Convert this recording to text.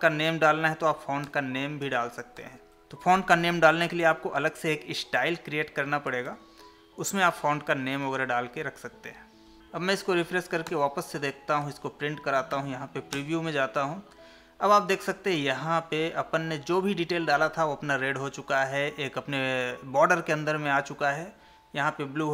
का नेम डालना है तो आप फ़ॉन्ट का नेम भी डाल सकते हैं। तो फ़ॉन्ट का नेम डालने के लिए आपको अलग से एक स्टाइल क्रिएट करना पड़ेगा, उसमें आप फ़ॉन्ट का नेम वगैरह डाल के रख सकते हैं। अब मैं इसको रिफ्रेश करके वापस से देखता हूँ, इसको प्रिंट कराता हूँ, यहाँ पे प्रीव्यू में जाता हूँ। अब आप देख सकते हैं यहाँ पे अपन ने जो भी डिटेल डाला था वो अपना रेड हो चुका है, एक अपने बॉर्डर के अंदर में आ चुका है, यहाँ पे ब्लू